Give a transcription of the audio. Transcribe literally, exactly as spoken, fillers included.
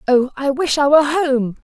Oh, I wish I were home.